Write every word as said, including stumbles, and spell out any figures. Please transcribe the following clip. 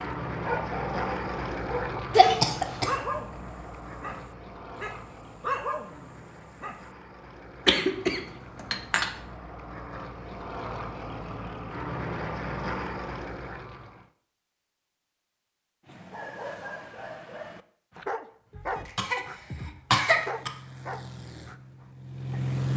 (no speech)